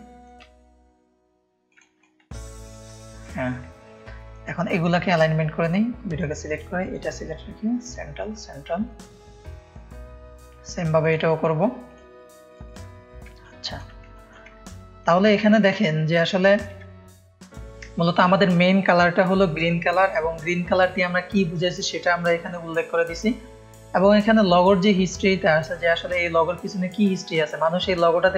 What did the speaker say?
হ্যাঁ এখন এগুলাকে অ্যালাইনমেন্ট করে নেই ভিডিওকে সিলেক্ট করে এটা সিলেক্ট রেখে সেন্ট্রাল সেম ভাবে এটাও করব আচ্ছা তাহলে এখানে দেখেন যে আসলে মূলত আমাদের মেইন কালারটা হলো গ্রিন কালার এবং গ্রিন কালার দিয়ে আমরা কি বুঝাইছি সেটা আমরা এখানে উল্লেখ করে দিছি এবং এখানে লগোর যে হিস্ট্রিটা আছে যে আসলে এই লগোর পিছনে কি হিস্ট্রি আছে মানুষ এই লগোটাতে